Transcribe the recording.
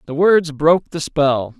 The words broke the spell.